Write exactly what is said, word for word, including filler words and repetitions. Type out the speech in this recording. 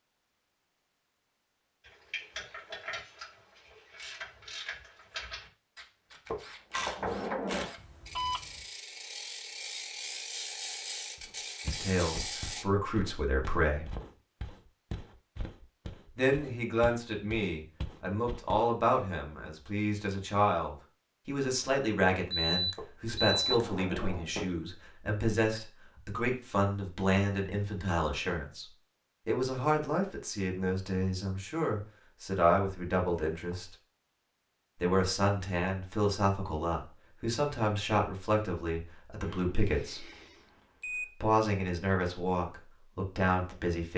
Tails recruits with their prey. Then he glanced at me and looked all about him, as pleased as a child. He was a slightly ragged man, who spat skillfully between his shoes, and possessed a great fund of bland and infantile assurance. "It was a hard life at sea in those days, I'm sure," said I with redoubled interest. They were a sun-tanned, philosophical lot, who sometimes shot reflectively at the blue pickets. Pausing in his nervous walk, looked down at the busy